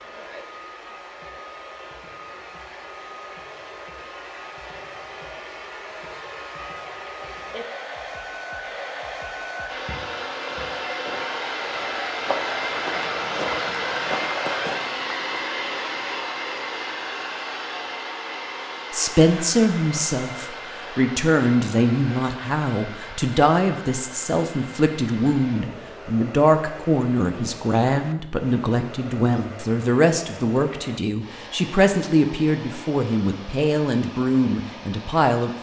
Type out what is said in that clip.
Spencer himself returned, they knew not how, to die of this self-inflicted wound in the dark corner of his grand but neglected dwelling. For the rest of the work to do, she presently appeared before him with pail and broom and a pile of